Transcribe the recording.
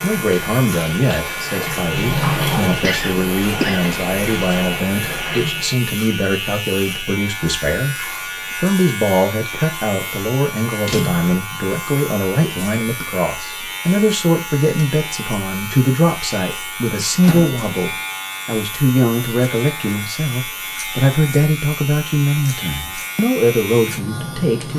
No great harm done yet, says Paiute, manifestly relieved from anxiety by an event which seemed to me better calculated to produce despair. Thurmby's ball had cut out the lower angle of the diamond directly on a right line with the cross. Another sort for getting bets upon to the drop site with a single wobble. I was too young to recollect you myself, but I've heard Daddy talk about you many a time. No other road for you to take